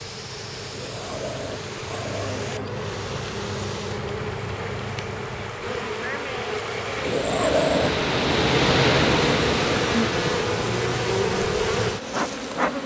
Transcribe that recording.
Mm.